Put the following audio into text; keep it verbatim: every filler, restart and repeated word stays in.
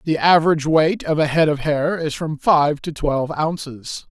The average weight of a head of hair is from five to twelve ounces.